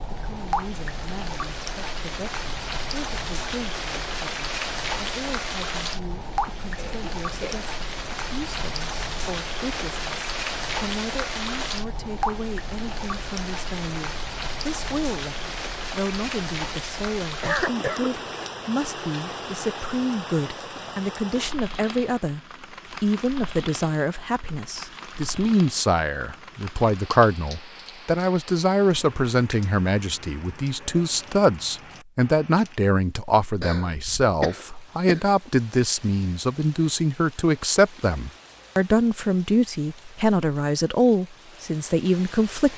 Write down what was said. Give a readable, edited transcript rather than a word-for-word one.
The common reason of man is self-protection. This is the case for example, an irritating view becomes dangerous against usefulness or fruitlessness, can neither add nor take away anything from this value. This will, then, though not indeed the sole and complete good, must be the supreme good, and the condition of every other, even of the desire of happiness. "This means, sire," replied the cardinal, "that I was desirous of presenting Her Majesty with these 2 studs, and that not daring to offer them myself, I adopted this means of inducing her to accept them." "Are done from duty cannot arise at all, since they even conflict